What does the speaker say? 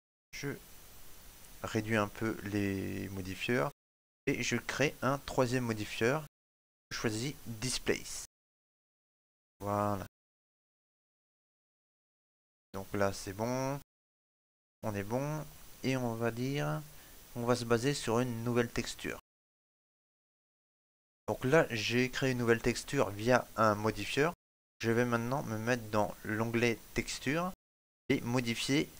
Je réduis un peu les modifieurs et je crée un troisième modifieur. Je choisis Displace. Voilà. Donc là c'est bon. On est bon. Et on va dire, on va se baser sur une nouvelle texture. Donc là j'ai créé une nouvelle texture via un modifieur. Je vais maintenant me mettre dans l'onglet texture et modifier